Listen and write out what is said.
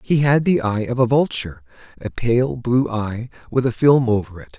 He had the eye of a vulture, a pale blue eye with a film over it.